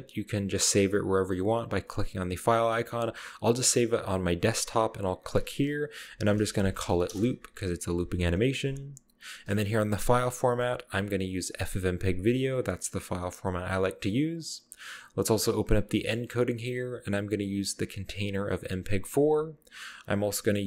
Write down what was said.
You can just save it wherever you want by clicking on the file icon. I'll just save it on my desktop and I'll click here, and I'm just going to call it loop because it's a looping animation. And then here on the file format, I'm going to use FFmpeg video. That's the file format I like to use. Let's also open up the encoding here, and I'm going to use the container of MPEG-4. I'm also going to